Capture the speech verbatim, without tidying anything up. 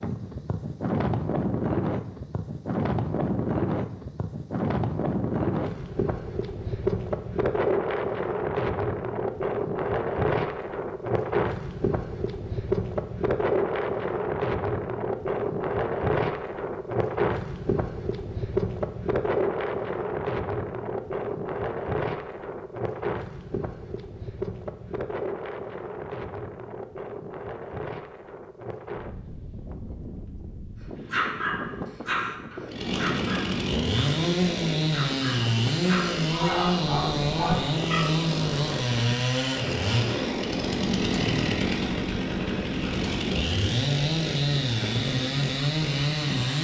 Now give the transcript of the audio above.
(no speech)